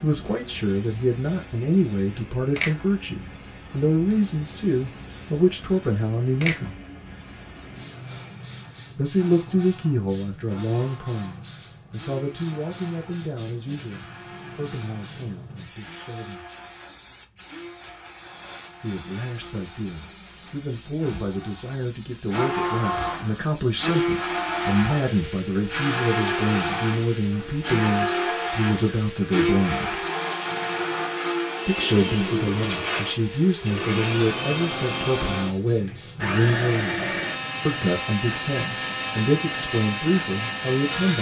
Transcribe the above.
He was quite sure that he had not in any way departed from virtue, and there were reasons, too, of which Torpenhow knew nothing. Bessie looked through the keyhole after a long pause, and saw the two walking up and down as usual, Torpenhow's hand on his big shoulder. He was lashed by fear, driven forward by the desire to get to work at once and accomplish something, and maddened by the refusal of his brain to do more than repeat the news that he was about to go blind. Dick showed Bessie the letter, and she abused him for that he had ever sent Torpenhow away and ruined her life. Her cut on Dick's head, and Dick explained briefly how he had come by